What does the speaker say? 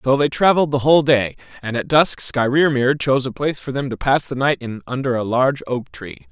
Though they traveled the whole day, and at dusk Skrymir chose a place for them to pass the night in under a large oak tree.